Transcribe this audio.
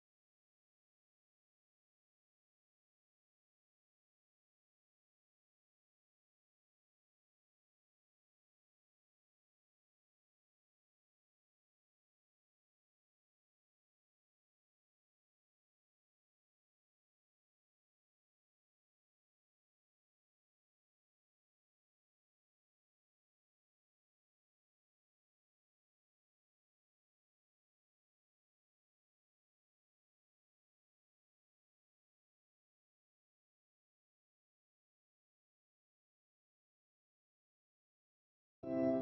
(no speech)